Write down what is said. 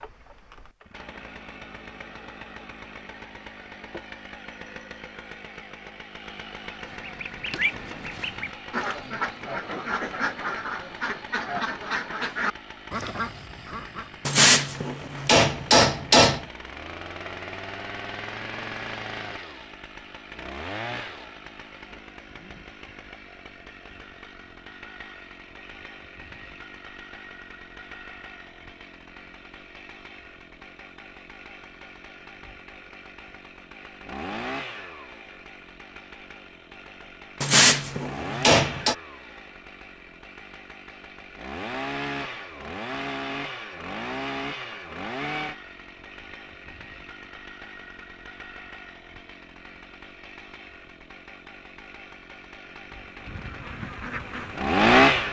(no speech)